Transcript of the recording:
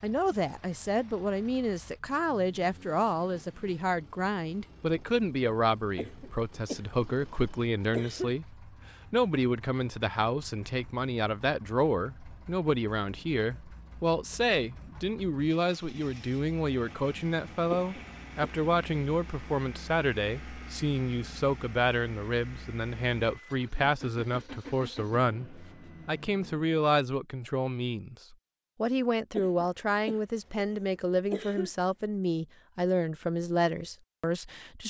"I know that," I said, "but what I mean is that college, after all, is a pretty hard grind." "But it couldn't be a robbery," protested Hooker quickly and earnestly. "Nobody would come into the house and take money out of that drawer. Nobody around here. Well, say, didn't you realize what you were doing while you were coaching that fellow? After watching your performance Saturday, seeing you soak a batter in the ribs and then hand out free passes enough to force a run, I came to realize what control means." What he went through while trying with his pen to make a living for himself and me, I learned from his letters. To